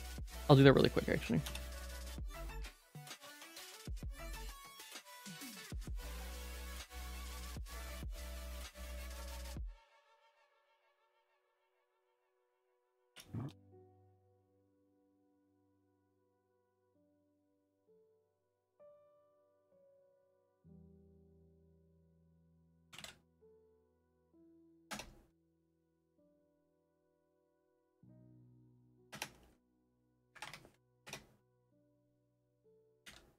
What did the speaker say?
I'll do that really quick, actually.